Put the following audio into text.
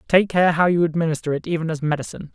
Take care how you administer it even as medicine.